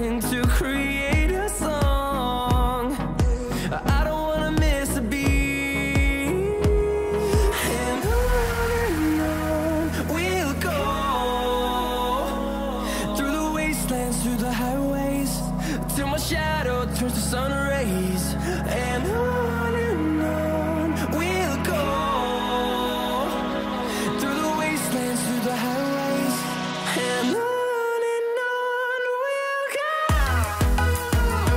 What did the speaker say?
to create a song. I don't wanna miss a beat, and on we'll go, through the wastelands, through the highways, till my shadow turns to sun rays. And on we'll go, through the wastelands, through the highways, and on.